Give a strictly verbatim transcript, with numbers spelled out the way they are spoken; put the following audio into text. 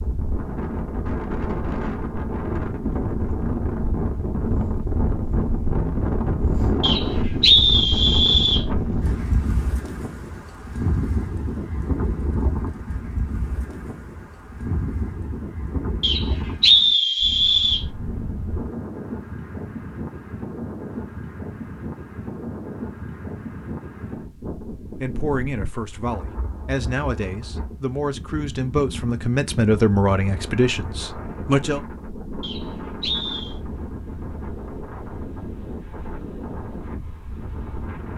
And pouring in a first volley, as nowadays, the Moors cruised in boats from the commencement of their marauding expeditions. Much else.